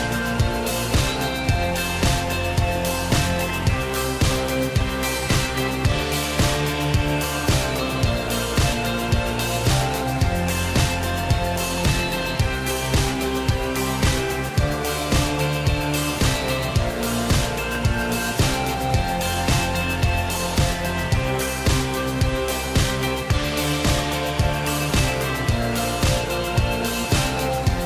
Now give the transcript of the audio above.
(no speech)